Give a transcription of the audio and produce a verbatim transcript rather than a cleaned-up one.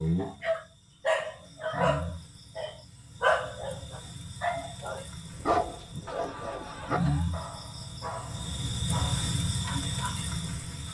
(no speech)